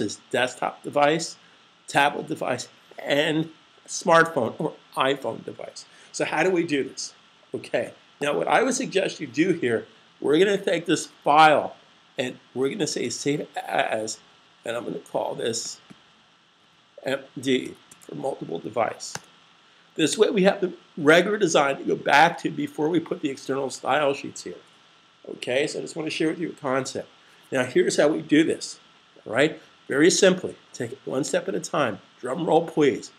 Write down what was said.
this desktop device, tablet device, and smartphone or iPhone device. So how do we do this? Okay, now what I would suggest you do here, we're going to take this file and we're going to say save as, and I'm going to call this MD for multiple device. This way we have the regular design to go back to before we put the external style sheets here. Okay, so I just want to share with you a concept. Now here's how we do this. All right, very simply, take it one step at a time. Drum roll, please.